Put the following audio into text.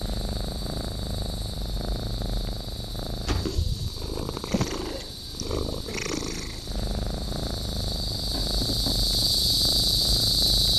(no speech)